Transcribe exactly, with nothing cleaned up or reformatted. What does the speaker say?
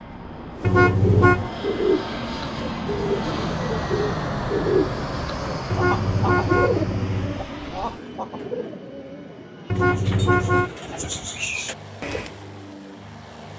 (no speech)